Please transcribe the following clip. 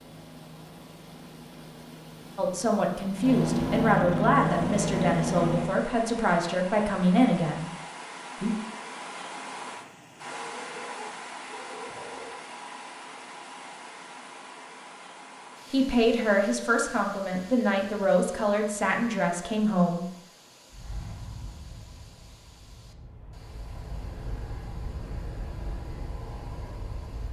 Somewhat confused and rather glad that Mr. Dennis Oglethorpe had surprised her by coming in again. He paid her his first compliment the night the rose-colored satin dress came home.